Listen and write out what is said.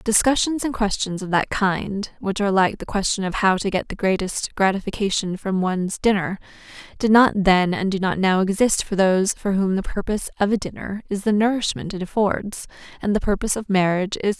Discussions and questions of that kind, which are like the question of how to get the greatest gratification from one's dinner, did not then and do not now exist for those for whom the purpose of a dinner is the nourishment it affords, and the purpose of marriage is